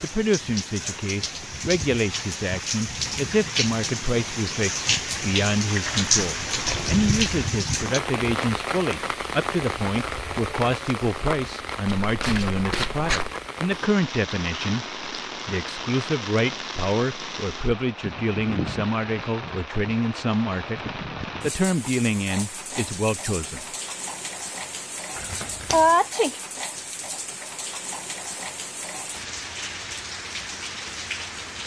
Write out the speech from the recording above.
The producer in such a case regulates his action as if the market price was fixed beyond his control, and he uses his productive agents fully, up to the point where cost equal price on the marginal units of product. In the current definition, the exclusive right, power, or privilege of dealing in some article or trading in some market, the term dealing in is well chosen.